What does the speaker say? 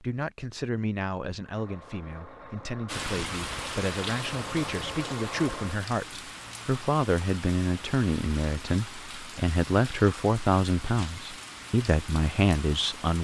Do not consider me now as an elegant female, intending to plague you, but as a rational creature speaking the truth from her heart. Her father had been an attorney in Meryton, and had left her £4,000. See that my hand is unwilling.